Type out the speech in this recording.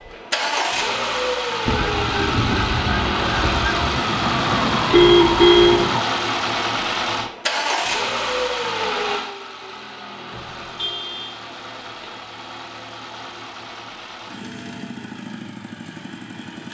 (no speech)